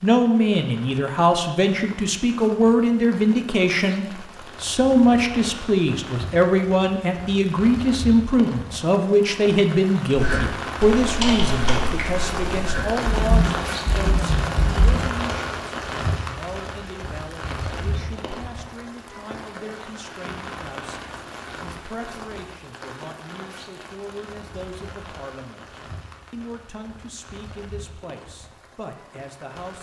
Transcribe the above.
No man in either house ventured to speak a word in their vindication, so much displeased was everyone at the egregious imprudence of which they had been guilty. For this reason they protested against all laws and codes and invalid which should pass during the time of their constrained house, whose preparations were not moved so forward as those of the Parliament. Nor tongue to speak in this place, but as the House